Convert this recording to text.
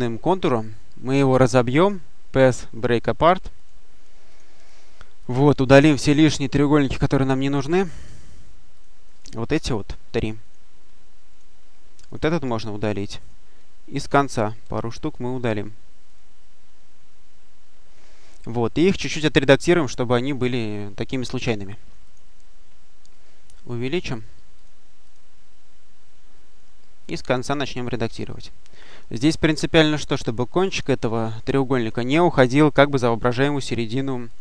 контуром. Мы его разобьем. Path Break Apart. Вот, удалим все лишние треугольники, которые нам не нужны. Вот эти вот 3. Вот этот можно удалить. И с конца пару штук мы удалим. Вот, и их чуть-чуть отредактируем, чтобы они были такими случайными. Увеличим. И с конца начнем редактировать. Здесь принципиально что? Чтобы кончик этого треугольника не уходил как бы за воображаемую середину